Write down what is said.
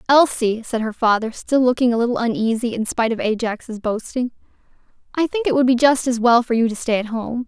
"Elsie," said her father, still looking a little uneasy in spite of Ajax's boasting, "I think it would be just as well for you to stay at home.